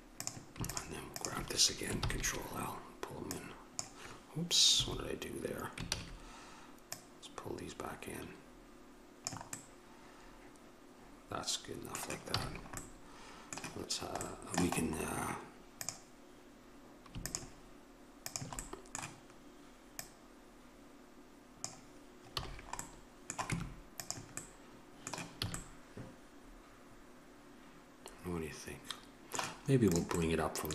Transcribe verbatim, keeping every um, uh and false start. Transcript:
And then we'll grab this again, Control L, pull them in. Oops, what did I do there? Let's pull these back in. That's good enough like that. Let's, uh, we can, uh, what do you think? Maybe we'll bring it up from